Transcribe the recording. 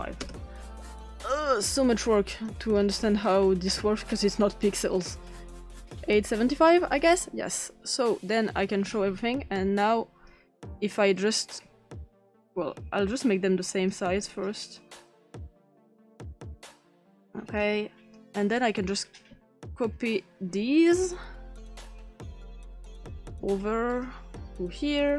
So much work to understand how this works because it's not pixels. 875, I guess? Yes. So then I can show everything, and now if I just... well, I'll just make them the same size first. Okay, and then I can just copy these over to here.